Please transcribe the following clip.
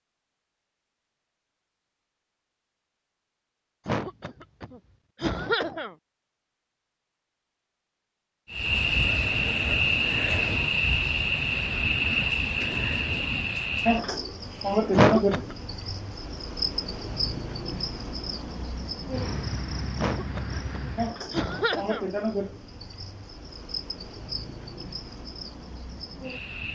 (no speech)